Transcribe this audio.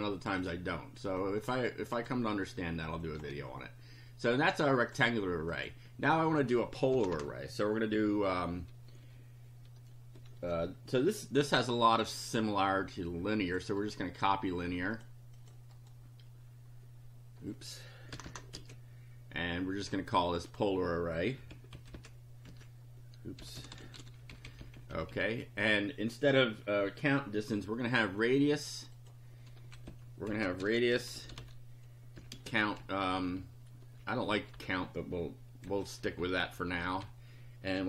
other times I don't. So if I come to understand that, I'll do a video on it. So that's our rectangular array. Now I want to do a polar array. So we're going to do, so this has a lot of similarity to linear, so we're just going to copy linear. Oops. And we're just going to call this polar array. Oops. Okay, and instead of count distance, we're going to have radius. We're going to have radius, count. I don't like count, but we'll stick with that for now. And